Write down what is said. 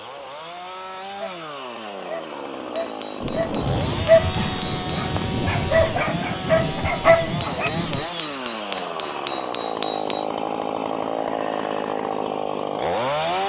(no speech)